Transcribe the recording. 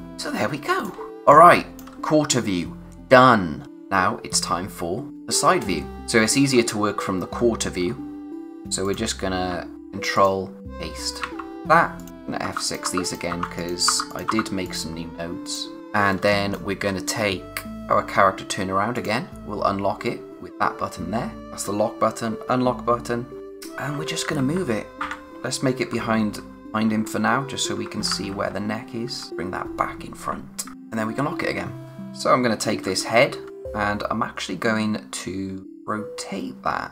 So there we go. Alright, quarter view, done. Now it's time for the side view. So it's easier to work from the quarter view. So we're just gonna Control paste that. I'm gonna F6 these again because I did make some new nodes. And then we're gonna take our character turnaround again. We'll unlock it with that button there. That's the lock button, unlock button. And we're just gonna move it. Let's make it behind him for now, just so we can see where the neck is. Bring that back in front. And then we can lock it again. So I'm gonna take this head and I'm actually going to rotate that